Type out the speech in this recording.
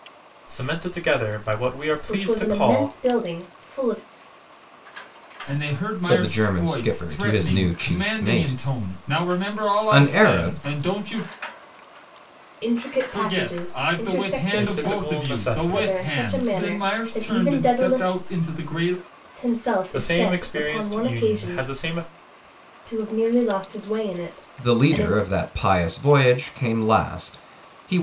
cemented together by what we are pleased to call... an immense building full of... And they heard said the German skipper to his new chief mate. Now remember all an Arab, and don't you intricate passages, I've the wit hand of both of you, the wit hand. Then Myers turned and stepped out into the great... himself the same experienced union has the same... to have nearly lost his way in it. The leader of that pious voyage came last,